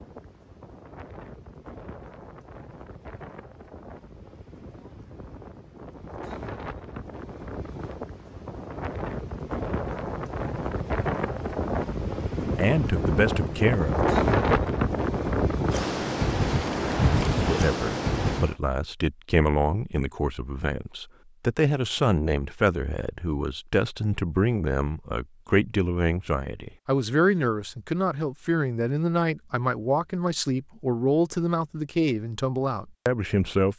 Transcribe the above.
and took the best of care of. Never, but at last it came along in the course of events that they had a son named Featherhead who was destined to bring them a great deal of anxiety. I was very nervous and could not help fearing that in the night I might walk in my sleep or roll to the mouth of the cave and tumble out. Establish himself